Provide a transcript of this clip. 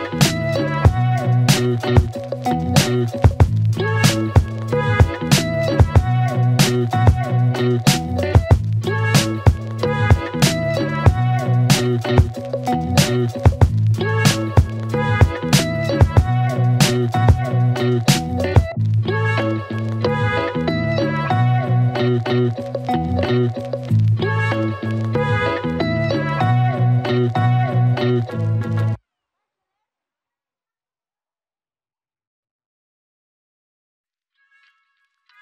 (no speech)